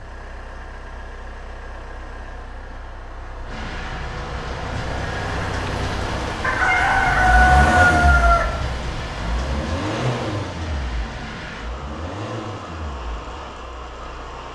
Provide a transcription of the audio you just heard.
(no speech)